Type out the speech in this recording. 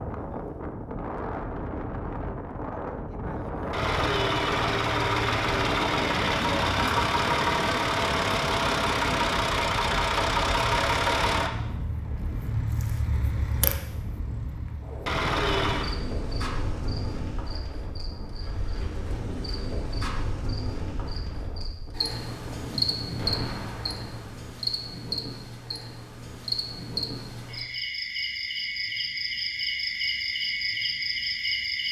(no speech)